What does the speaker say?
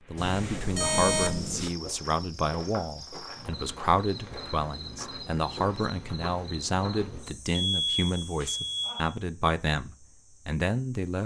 The land between the harbor and the sea was surrounded by a wall, and was crowded with dwellings, and the harbor and canal resounded with the din of human voices, inhabited by them. And then they left